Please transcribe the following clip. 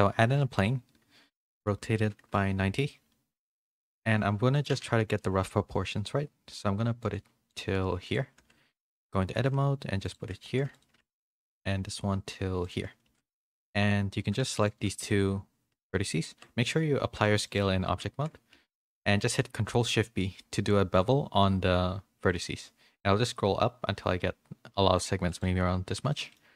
So add in a plane, rotate it by 90. And I'm going to just try to get the rough proportions right. So I'm going to put it till here. Go into edit mode and just put it here. And this one till here. And you can just select these two vertices. Make sure you apply your scale in object mode. And just hit Ctrl-Shift-B to do a bevel on the vertices. And I'll just scroll up until I get a lot of segments, maybe around this much.